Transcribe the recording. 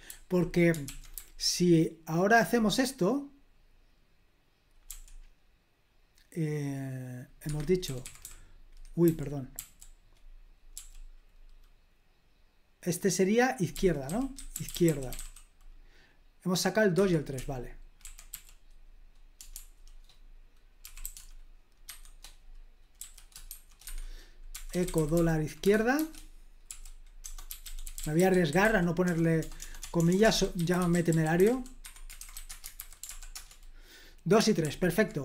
Porque si ahora hacemos esto, hemos dicho, perdón, este sería izquierda, ¿no? Izquierda. Hemos sacado el 2 y el 3, vale. Eco dólar izquierda. Me voy a arriesgar a no ponerle comillas, llámame temerario. 2 y 3, perfecto.